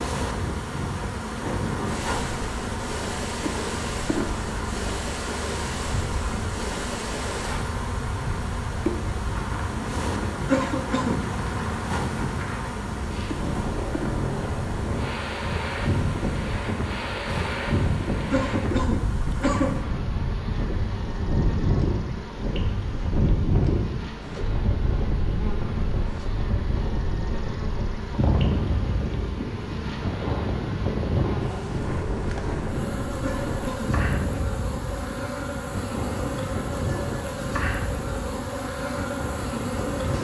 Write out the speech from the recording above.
(no speech)